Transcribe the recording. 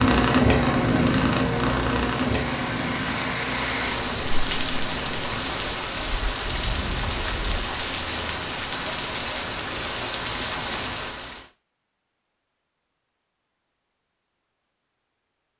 (no speech)